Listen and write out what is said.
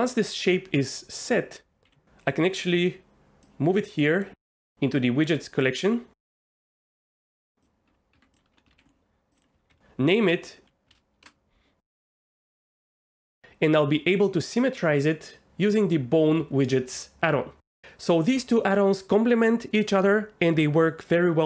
Once this shape is set, I can actually move it here into the widgets collection, name it, and I'll be able to symmetrize it using the Bone Widgets add-on. So these two add-ons complement each other and they work very well